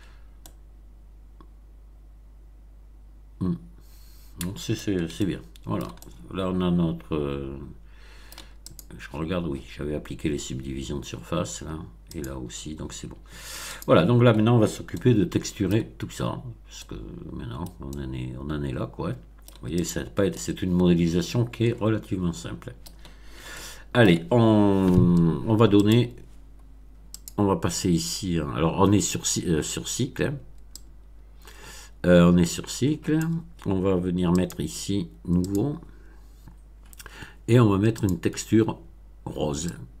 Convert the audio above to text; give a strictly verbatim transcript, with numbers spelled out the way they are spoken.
Hmm. Donc c'est c'est- c'est bien. Voilà. Là on a notre... euh, je regarde, oui, j'avais appliqué les subdivisions de surface, là, et là aussi, donc c'est bon. Voilà, donc là maintenant on va s'occuper de texturer tout ça, parce que maintenant on en est, on en est là, quoi. Vous voyez, c'est une modélisation qui est relativement simple. Allez, on, on va donner, on va passer ici, hein. Alors on est sur, euh, sur cycle, hein. euh, on est sur cycle, on va venir mettre ici nouveau, et on va mettre une texture rose,